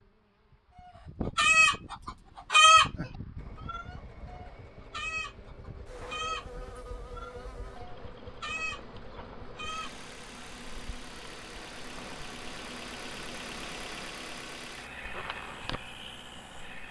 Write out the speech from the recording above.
(no speech)